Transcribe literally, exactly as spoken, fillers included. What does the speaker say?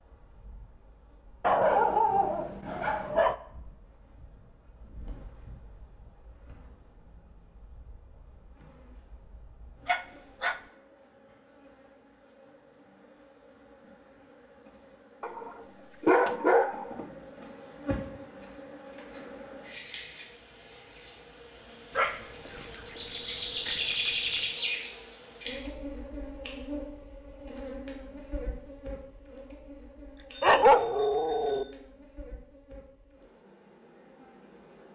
(no speech)